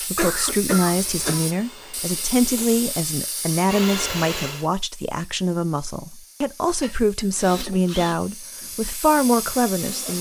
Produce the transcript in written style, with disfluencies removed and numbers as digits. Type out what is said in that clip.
The clerk scrutinized his demeanor as attentively as an anatomist might have watched the action of a muscle. He had also proved himself to be endowed with far more cleverness than